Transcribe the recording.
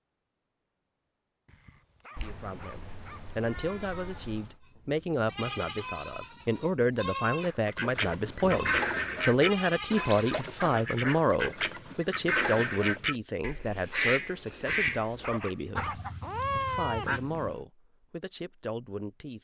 few from him. And until that was achieved, making love must not be thought of, in order that the final effect might not be spoiled. So Lena had a tea party at 5 on the morrow, with the chip-dolled wooden tea things that had served her successive dolls from babyhood. At 5 on the morrow, with the chip-dolled wooden tea